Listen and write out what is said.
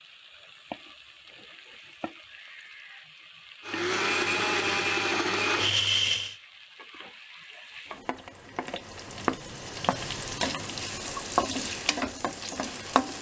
(no speech)